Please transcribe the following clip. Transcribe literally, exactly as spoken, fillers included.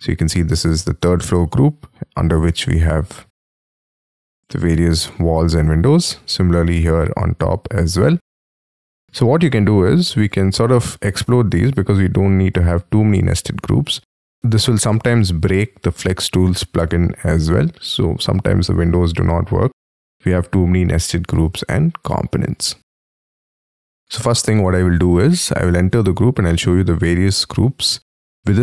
So you can see this is the third floor group under which we have the various walls and windows. Similarly here on top as well. So what you can do is we can sort of explode these because we don't need to have too many nested groups. This will sometimes break the Flex Tools plugin as well. So sometimes the windows do not work. We have too many nested groups and components. So first thing what I will do is I will enter the group and I'll show you the various groups